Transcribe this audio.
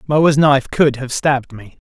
Moa's knife could have stabbed me.